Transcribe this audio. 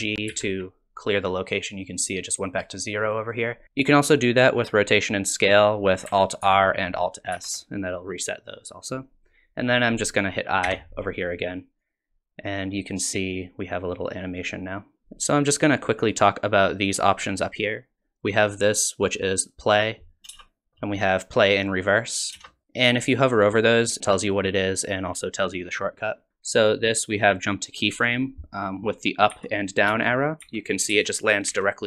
G to clear the location. You can see it just went back to 0 over here. You can also do that with rotation and scale with Alt-R and Alt-S, and that'll reset those also. And then I'm just going to hit I over here again, and you can see we have a little animation now. So I'm just going to quickly talk about these options up here. We have this, which is play, and we have play in reverse. And if you hover over those, it tells you what it is and also tells you the shortcut. So this, we have jump to keyframe with the up and down arrow. You can see it just lands directly